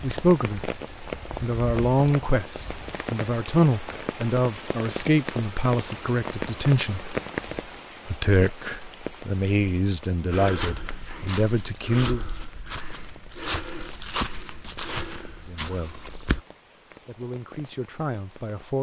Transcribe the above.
We spoke of it, and of our long quest, and of our tunnel, and of our escape from the Palace of Corrective Detention. But Turk, amazed and delighted, endeavored to kindle them well. That will increase your triumph by a